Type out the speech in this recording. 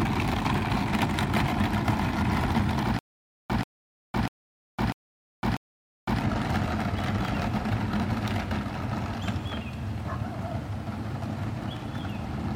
(no speech)